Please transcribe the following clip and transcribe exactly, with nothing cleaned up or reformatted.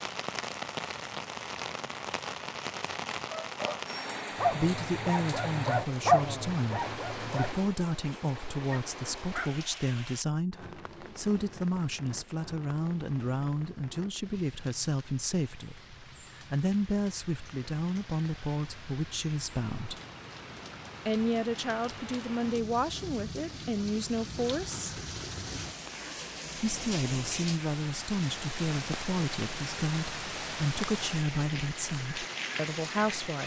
Beat the air at random for a short time, before darting off towards the spot for which they are designed. So did the Marchioness flutter round and round until she believed herself in safety, and then bear swiftly down upon the port for which she was bound. And yet a child could do the Monday washing with it, and use no force? Mister Abel seemed rather astonished to hear of the quality of his guide, and took a chair by the bedside. Veritable housewife.